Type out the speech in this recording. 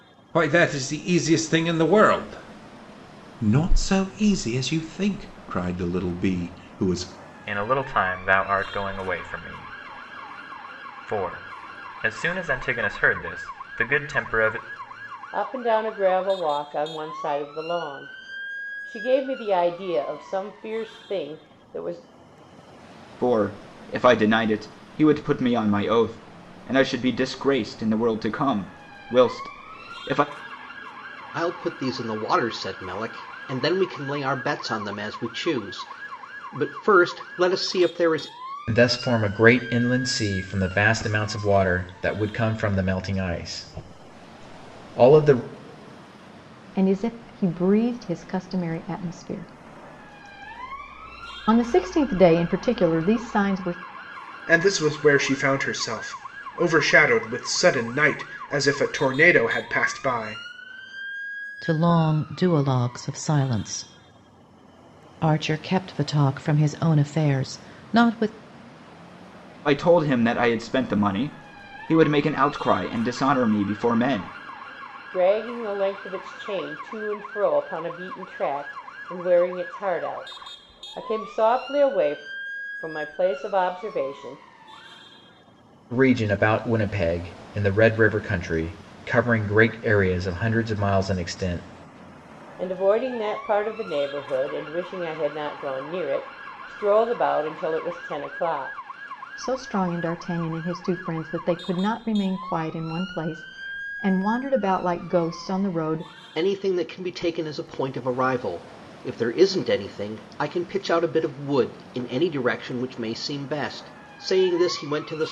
Why, that is the easiest thing in the world." "Not so easy as you think," cried the little bee, who was "In a little time thou art going away from me." 4. As soon as Antigonus heard this, the good temper of it up and down a gravel walk on one side of the lawn. She gave me the idea of some fierce thing that was... For, if I denied it, he would put me on my oath, and I should be disgraced in the world to come, whilst, if I'll put these in the water, said Melek, and then we can lay our bets on them as we choose. But first, let us see if there is... And thus form a great inland sea from the vast amounts of water that would come from the melting ice. All of the... And as if he breathed his customary atmosphere. On the 16th day in particular, these signs were... And this was where she found herself, overshadowed with sudden night, as if a tornado had passed by. To long duologues of silence. Archer kept the talk from his own affairs, not with... I told him that I had spent the money. He would make an outcry and dishonor me before men. Dragging the length of its chain to and fro upon a beaten track, and wearing its heart out. I came softly away from my place of observation. Region about Winnipeg, in the Red River country, covering great areas of hundreds of miles in extent. And avoiding that part of the neighborhood, and wishing I had not gone near it, strolled about until it was 10 o'clock. So strong in D'Artagnan and his two friends that they could not remain quiet in one place, and wandered about like ghosts on the road. Anything that can be taken as a point of arrival. If there isn't anything, I can pitch out a bit of wood in any direction which may seem best. Saying this, he went to the